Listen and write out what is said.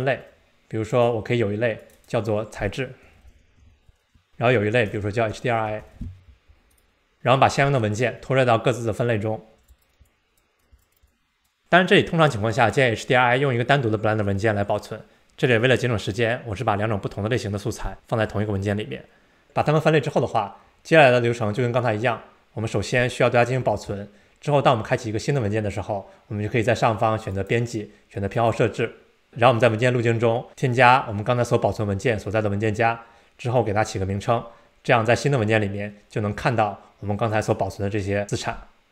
类，比如说我可以有一类叫做材质，然后有一类比如说叫 HDRI， 然后把相应的文件拖拽到各自的分类中。当然这里通常情况下建议 HDRI 用一个单独的 Blender 文件来保存，这里为了节省时间，我是把2种不同的类型的素材放在同一个文件里面。把它们分类之后的话，接下来的流程就跟刚才一样，我们首先需要对它进行保存，之后当我们开启一个新的文件的时候，我们就可以在上方选择编辑，选择偏好设置，然后我们在文件路径中添加我们刚才所保存文件所在的文件夹，之后给它起个名称，这样在新的文件里面就能看到我们刚才所保存的这些资产。